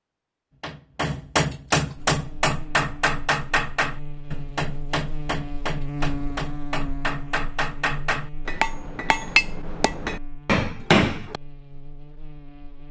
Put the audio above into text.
(no speech)